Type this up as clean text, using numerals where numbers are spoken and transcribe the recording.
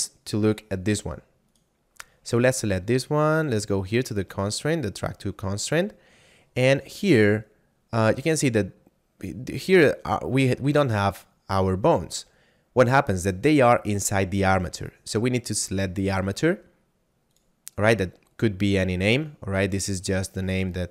to look at this one. So let's select this one. Let's go here to the constraint, the track 2 constraint. And here, you can see that here we don't have our bones. What happens is that they are inside the armature. So we need to select the armature. All right, that could be any name. All right, this is just the name that